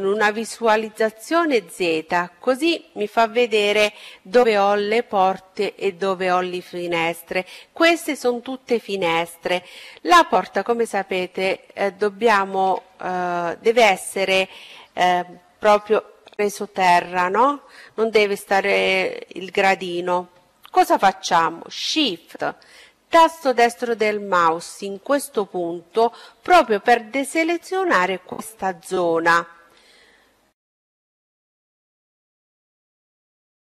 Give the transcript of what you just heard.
una visualizzazione Z, così mi fa vedere dove ho le porte e dove ho le finestre. Queste sono tutte finestre. La porta, come sapete, deve essere proprio preso terra, no? Non deve stare il gradino. Cosa facciamo? Shift, tasto destro del mouse in questo punto proprio per deselezionare questa zona.